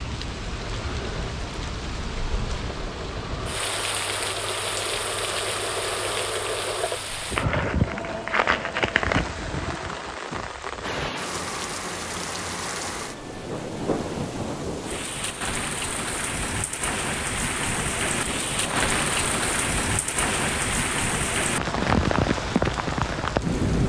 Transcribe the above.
(no speech)